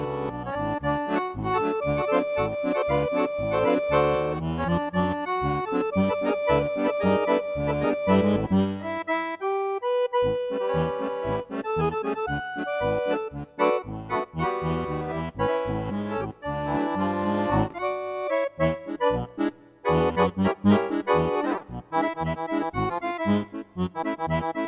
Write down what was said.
(no speech)